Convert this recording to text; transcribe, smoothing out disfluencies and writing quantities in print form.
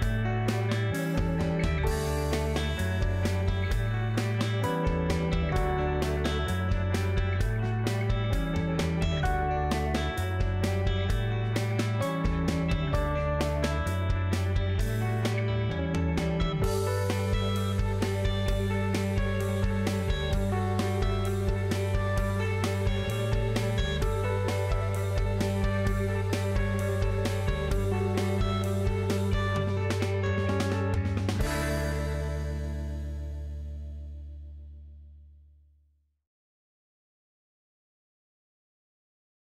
(no speech)